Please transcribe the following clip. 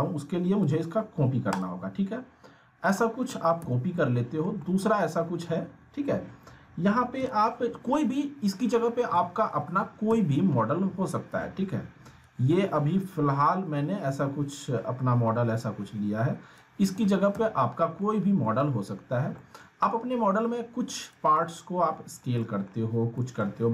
हूँ उसके लिए मुझे इसका कॉपी करना होगा, ठीक है। ऐसा कुछ आप कॉपी कर लेते हो। दूसरा ऐसा कुछ है, ठीक है, यहाँ पे आप कोई भी इसकी जगह पे आपका अपना कोई भी मॉडल हो सकता है, ठीक है। ये अभी फिलहाल मैंने ऐसा कुछ अपना मॉडल ऐसा कुछ लिया है, इसकी जगह पे आपका कोई भी मॉडल हो सकता है। आप अपने मॉडल में कुछ पार्ट्स को आप स्केल करते हो, कुछ करते हो।